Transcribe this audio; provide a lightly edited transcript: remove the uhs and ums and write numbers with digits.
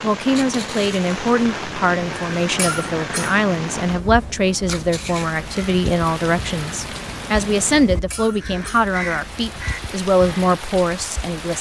Volcanoes have played an important part in the formation of the Philippine Islands and have left traces of their former activity in all directions. As we ascended, the flow became hotter under our feet, as well as more porous and glistening.